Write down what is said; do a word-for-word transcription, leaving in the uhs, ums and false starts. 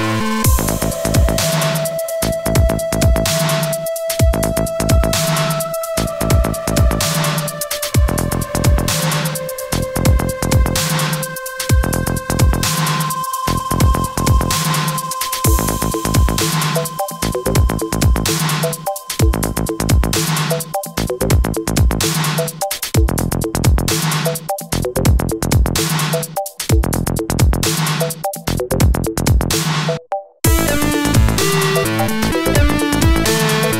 (no speech)